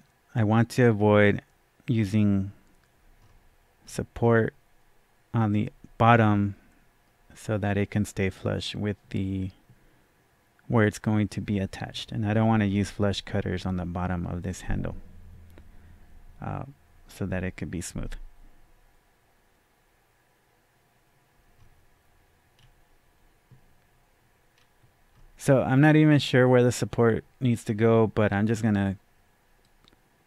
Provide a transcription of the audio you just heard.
I want to avoid using support on the bottom so that it can stay flush with the where it's going to be attached, and I don't want to use flush cutters on the bottom of this handle so that it could be smooth. So I'm not even sure where the support needs to go, but I'm just gonna